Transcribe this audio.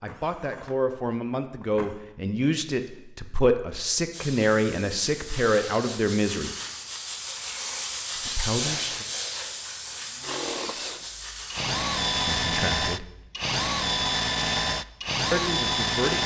I bought that chloroform a month ago and used it to put a sick canary and a sick parrot out of their misery. Powder contracted. Predators are perverted